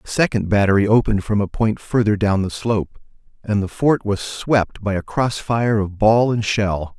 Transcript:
Second battery opened from a point further down the slope, and the fort was swept by a crossfire of ball and shell.